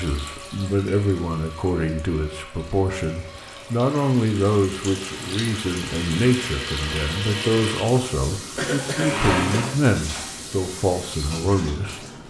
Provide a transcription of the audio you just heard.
but everyone according to its proportion, not only those which reason and nature condemn, but those also which the opinion of men, though false and erroneous,